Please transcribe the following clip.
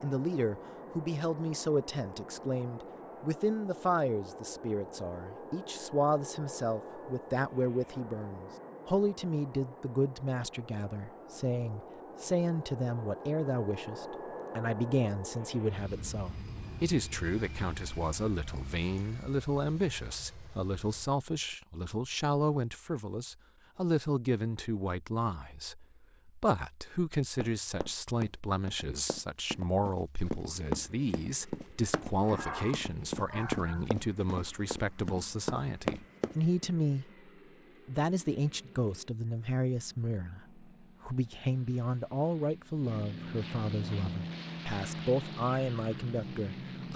And the leader, who beheld me so attent, exclaimed, "Within the fires the spirits are, each swathes himself with that wherewith he burns." Wholly to me did the good master gather, saying, "Say unto them whate'er thou wishest." And I began, since he would have it so. It is true the Countess was a little vain, a little ambitious, a little selfish, a little shallow and frivolous, a little given to white lies. But who considers such slight blemishes, such moral pimples as these, disqualifications for entering into the most respectable society? And he to me, "That is the ancient ghost of the nefarious Myrrha, who became beyond all rightful love her father's lover." Past both I and my conductor